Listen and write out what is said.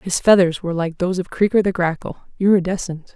His feathers were like those of Creaker the Grackle, iridescent.